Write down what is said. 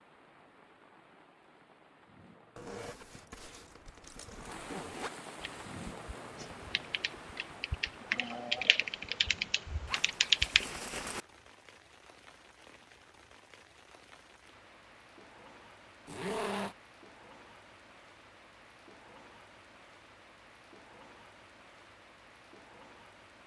(no speech)